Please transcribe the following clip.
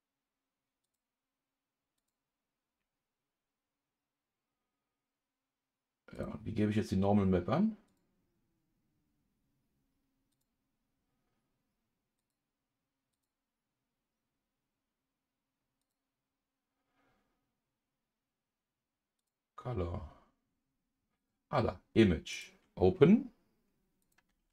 Ja, wie gebe ich jetzt die Normal Map an? Color. Da. Image. Open.